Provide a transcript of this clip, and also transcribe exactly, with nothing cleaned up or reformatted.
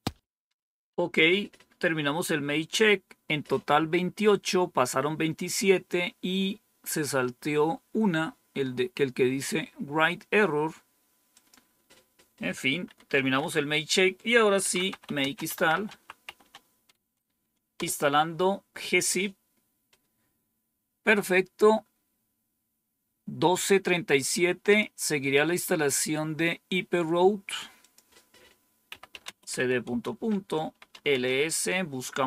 Ok, terminamos el make check. En total veintiocho, pasaron veintisiete y se salteó una, el, de, el que dice write error. En fin, terminamos el make check y ahora sí, make install. Instalando gzip. Perfecto. doce treinta y siete. Seguiría la instalación de iproute. cd punto punto ls. Buscamos.